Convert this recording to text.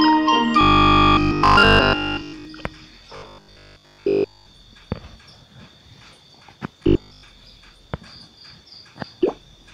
(no speech)